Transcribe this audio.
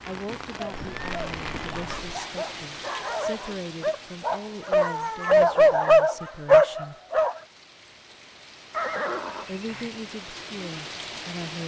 I walked about the island of the restless spectre, separated from all it loved and miserable in the separation. Everything was obscure, and I heard